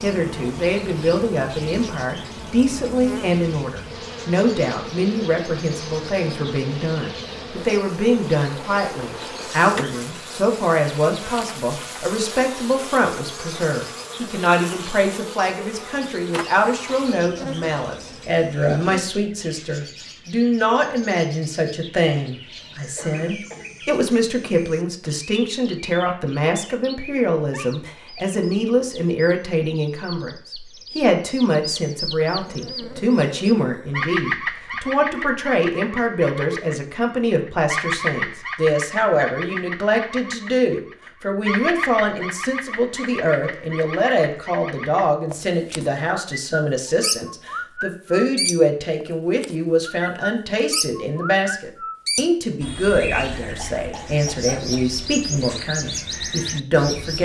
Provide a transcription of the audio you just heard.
Hitherto, they had been building up an empire decently and in order. No doubt, many reprehensible things were being done, but they were being done quietly. Outwardly, so far as was possible, a respectable front was preserved. He cannot even praise the flag of his country without a shrill note of malice. "Edra, my sweet sister, do not imagine such a thing," I said. It was Mr. Kipling's distinction to tear off the mask of imperialism as a needless and irritating encumbrance. He had too much sense of reality, too much humor, indeed, to want to portray empire builders as a company of plaster saints. This, however, you neglected to do, for when you had fallen insensible to the earth, and Yoletta had called the dog and sent it to the house to summon assistance, the food you had taken with you was found untasted in the basket. "You mean to be good, I dare say," answered Aunt Ruth, speaking more kindly, "if you don't forget